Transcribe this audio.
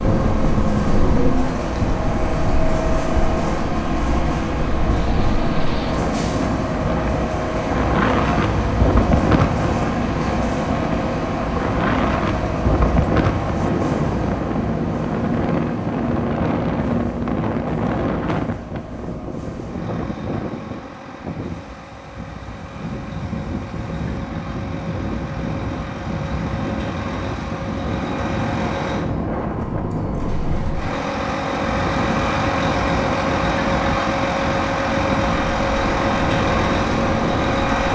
(no speech)